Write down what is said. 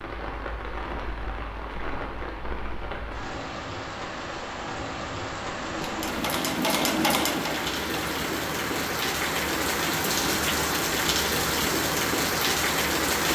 (no speech)